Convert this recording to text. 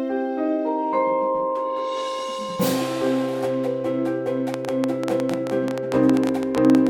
(no speech)